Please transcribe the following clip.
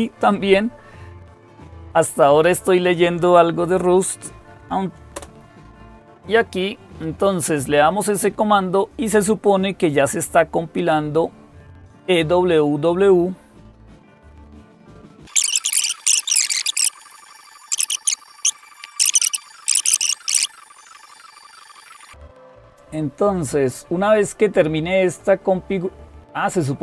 Y también hasta ahora estoy leyendo algo de Rust. Y aquí entonces le damos ese comando y se supone que ya se está compilando EWW. Entonces, una vez que termine esta configuración, se supone